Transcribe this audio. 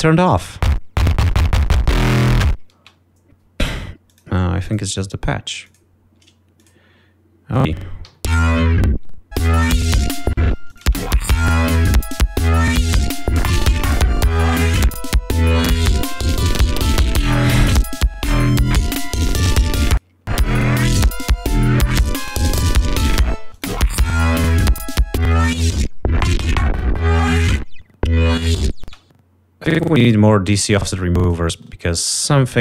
turned off. I think it's just the patch. Oh. I think we need more DC offset removers because something